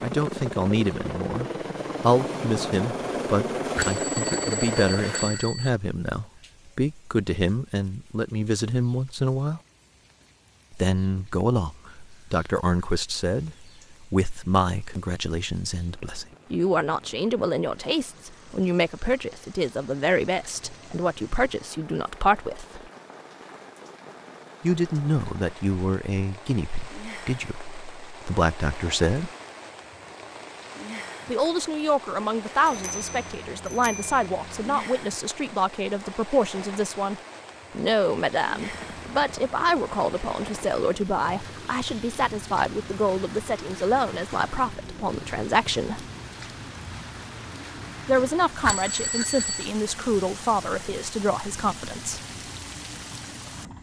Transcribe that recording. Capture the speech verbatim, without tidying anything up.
I don't think I'll need him anymore. I'll miss him, but I think it would be better if I don't have him now. Be good to him and let me visit him once in a while. Then go along, Doctor Arnquist said, with my congratulations and blessing. You are not changeable in your tastes. When you make a purchase, it is of the very best, and what you purchase you do not part with. You didn't know that you were a guinea pig, did you? The Black Doctor said. The oldest New Yorker among the thousands of spectators that lined the sidewalks had not witnessed a street blockade of the proportions of this one. No, madame. But if I were called upon to sell or to buy, I should be satisfied with the gold of the settings alone as my profit upon the transaction. There was enough comradeship and sympathy in this crude old father of his to draw his confidence.